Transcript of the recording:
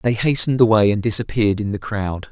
They hastened away and disappeared in the crowd.